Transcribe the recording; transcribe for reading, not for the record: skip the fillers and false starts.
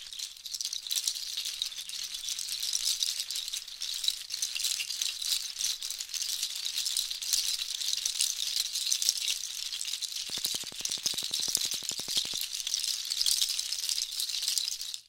(no speech)